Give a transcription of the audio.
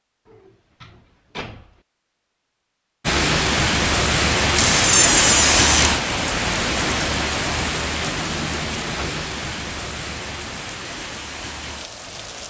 (no speech)